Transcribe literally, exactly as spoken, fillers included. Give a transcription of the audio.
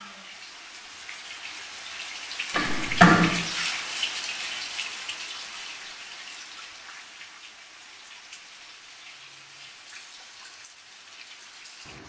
(no speech)